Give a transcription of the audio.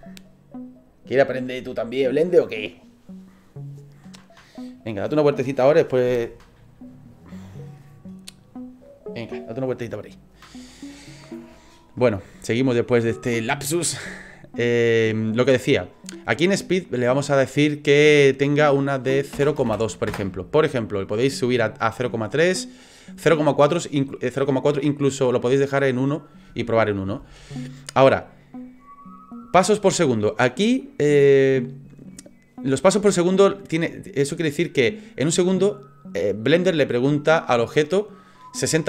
¿Quieres aprender tú también, Blende, o qué? Venga, date una vueltecita ahora y después... Venga, date una vueltecita por ahí. Bueno, seguimos después de este lapsus. Lo que decía, aquí en Speed le vamos a decir que tenga una de 0,2, por ejemplo. Por ejemplo, podéis subir a 0,3, 0,4, incluso lo podéis dejar en 1 y probar en 1. Ahora, pasos por segundo. Aquí, los pasos por segundo, eso quiere decir que en un segundo Blender le pregunta al objeto 60